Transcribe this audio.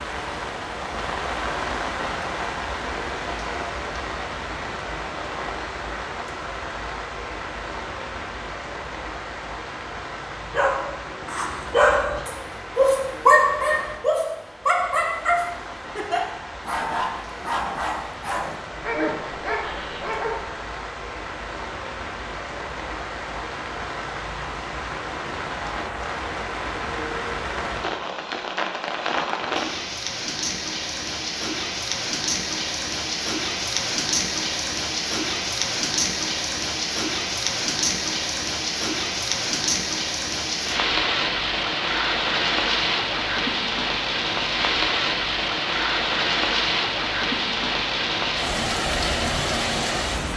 (no speech)